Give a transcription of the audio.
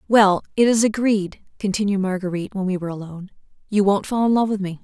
"Well, it is agreed," continued Marguerite when we were alone. "You won't fall in love with me."